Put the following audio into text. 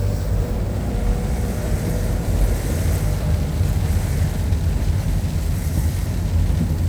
(no speech)